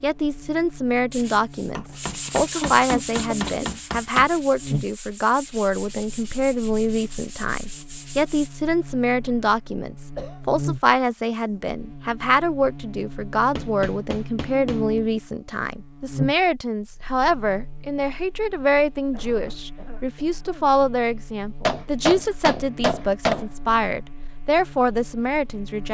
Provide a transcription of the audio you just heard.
Yet these hidden Samaritan documents, falsified as they had been, have had a work to do for God's word within comparatively recent time. Yet these hidden Samaritan documents, falsified as they had been, have had a work to do for God's word within comparatively recent time. The Samaritans, however, in their hatred of everything Jewish, refused to follow their example. The Jews accepted these books as inspired. Therefore, the Samaritans rejected